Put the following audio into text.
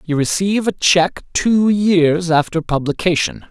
You receive a check 2 years after publication.